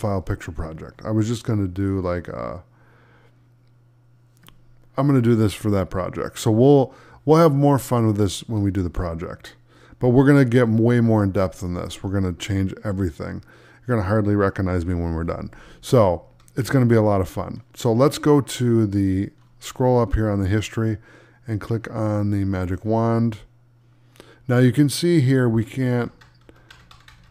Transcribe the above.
file picture project. I was just going to do like I'm going to do this for that project. So we'll have more fun with this when we do the project. But we're going to get way more in depth than this. We're going to change everything. You're going to hardly recognize me when we're done. So it's going to be a lot of fun. So let's go to the scroll up here on the history and click on the magic wand. Now you can see here we can't